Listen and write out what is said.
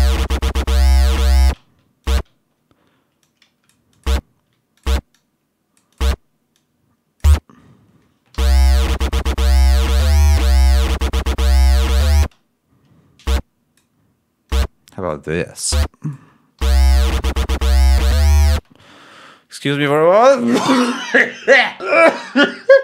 How about this? Excuse me for a while.